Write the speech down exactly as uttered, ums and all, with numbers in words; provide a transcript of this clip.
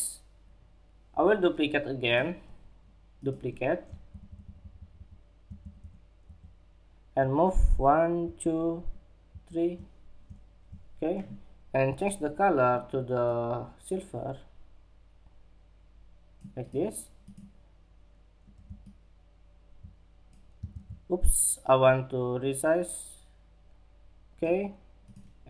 I will duplicate again, duplicate, and move one, two, three, okay, and change the color to the silver, like this. Oops, I want to resize, okay,